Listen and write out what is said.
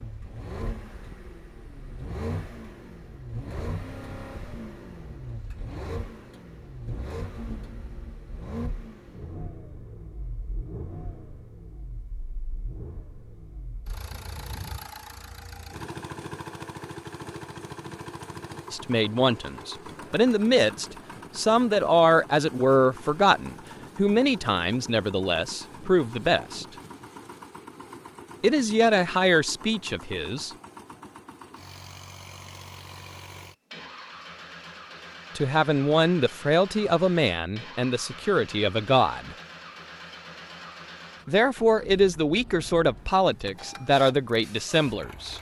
Made wantons, but in the midst, some that are, as it were, forgotten, who many times, nevertheless, prove the best. It is yet a higher speech of his to have in one the frailty of a man and the security of a god. Therefore, it is the weaker sort of politics that are the great dissemblers,